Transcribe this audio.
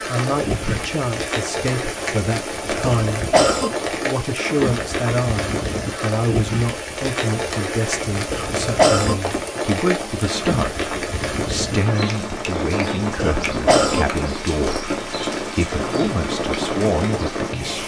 Unlikely for a child to escape for that time. What assurance had I that I was not ultimately destined for such a end? He waked with a start, staring at the waving curtain of the cabin door. He could almost have sworn that the